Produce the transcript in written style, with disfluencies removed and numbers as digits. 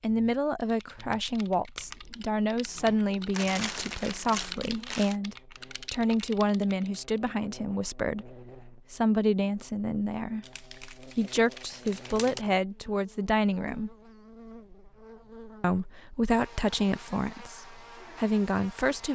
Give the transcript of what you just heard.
In the middle of a crashing waltz, Darnot suddenly began to play softly and, turning to one of the men who stood behind him, whispered, "Somebody dancing in there." He jerked his bullet head towards the dining room without touching at Florence. Having gone first to